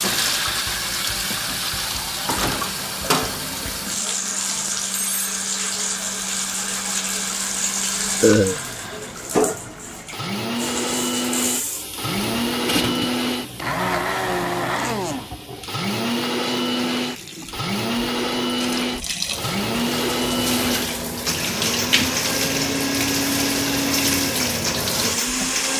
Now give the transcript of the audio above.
(no speech)